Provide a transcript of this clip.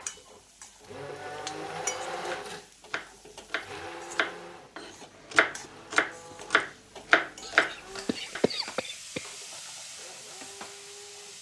(no speech)